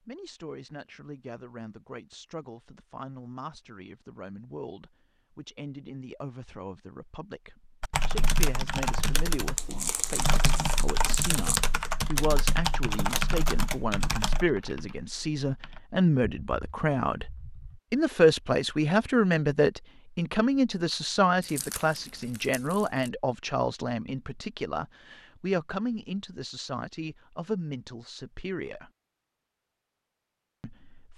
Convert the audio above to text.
Many stories naturally gather round the great struggle for the final mastery of the Roman world, which ended in the overthrow of the Republic. Shakespeare has made us familiar with the fate of the poet Cinna, who was actually mistaken for one of the conspirators against Caesar and murdered by the crowd. In the first place, we have to remember that in coming into the society of the classics in general, and of Charles Lamb in particular, we are coming into the society of a mental superior.